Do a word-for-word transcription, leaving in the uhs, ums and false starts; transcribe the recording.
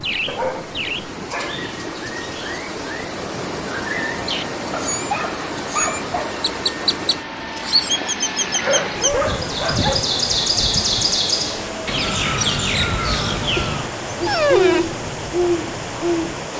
(no speech)